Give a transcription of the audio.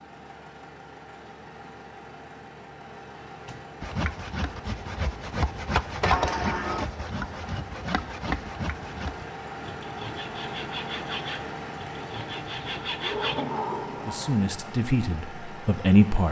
The soonest defeated of any part.